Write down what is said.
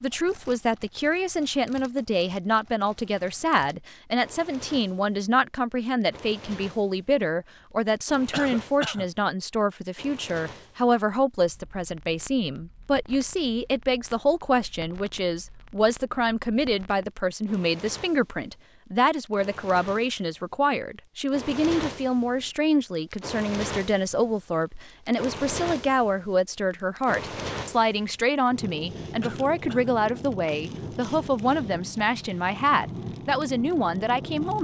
The truth was that the curious enchantment of the day had not been altogether sad, and at 17 one does not comprehend that fate can be wholly bitter, or that some turn in fortune is not in store for the future, however hopeless the present may seem. But you see, it begs the whole question, which is, was the crime committed by the person who made this fingerprint? That is where the corroboration is required. She was beginning to feel more strangely concerning Mr. Dennis Oglethorpe, and it was Priscilla Gower who had stirred her heart. Sliding straight onto me, and before I could wriggle out of the way, the hoof of one of them smashed in my hat. That was a new one that I came home